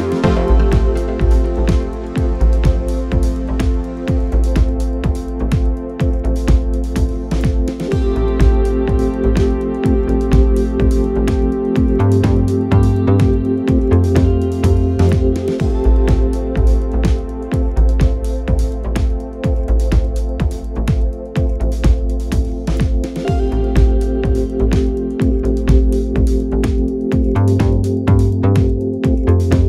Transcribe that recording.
(no speech)